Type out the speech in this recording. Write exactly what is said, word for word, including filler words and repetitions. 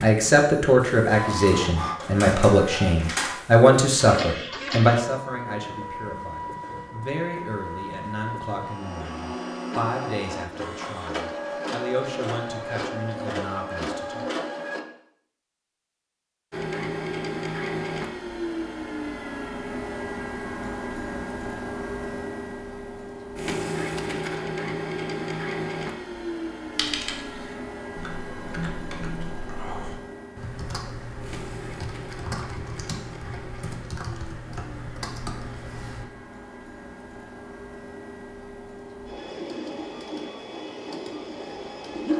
I accept the torture of accusation and my public shame. I want to suffer, and by suffering I shall be purified. Very early at nine o'clock in the morning, five days after the trial, Alyosha went to Katerina Ivanovna Institute.